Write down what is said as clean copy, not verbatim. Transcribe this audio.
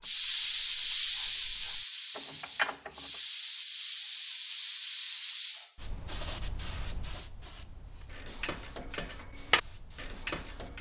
(no speech)